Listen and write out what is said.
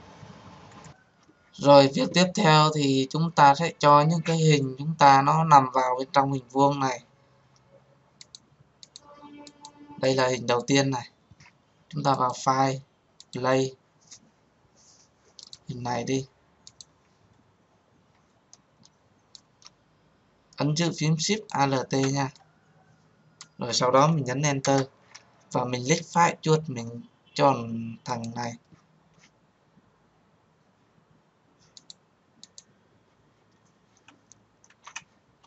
Rồi việc tiếp theo thì chúng ta sẽ cho những cái hình chúng ta nó nằm vào bên trong hình vuông này. Đây là hình đầu tiên này. Chúng ta vào file, play. Hình này đi. Ấn chữ phím Shift Alt nha. Rồi sau đó mình nhấn Enter. Và mình click phải chuột, mình chọn thằng này.